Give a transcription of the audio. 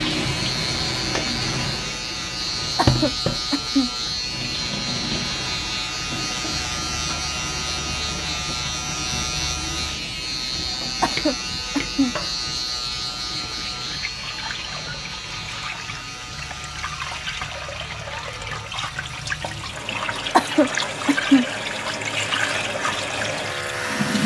(no speech)